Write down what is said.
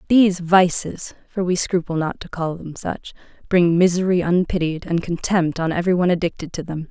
These vices, for we scruple not to call them such, bring misery unpitied and contempt on everyone addicted to them.